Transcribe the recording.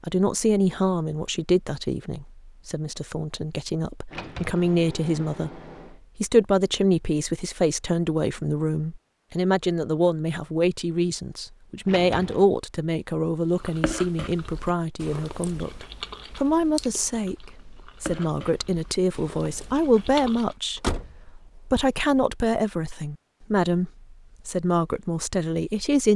"I do not see any harm in what she did that evening," said Mr. Thornton, getting up and coming near to his mother. He stood by the chimney-piece with his face turned away from the room. "And imagine that the one may have weighty reasons, which may and ought to make her overlook any seeming impropriety in her conduct." "For my mother's sake," said Margaret in a tearful voice, "I will bear much, but I cannot bear everything." "Madam," said Margaret more steadily, "it is